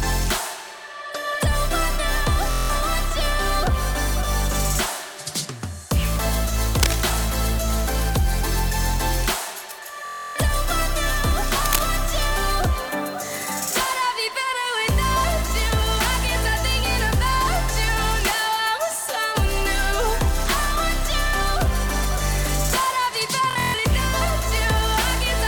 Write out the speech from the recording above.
(no speech)